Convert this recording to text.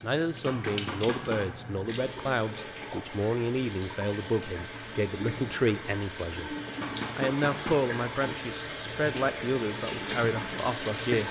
Neither the sunbeams nor the birds nor the red clouds which morning and evening sailed above him gave the little tree any pleasure. I am now tall and my branches spread like the others that were carried off last year.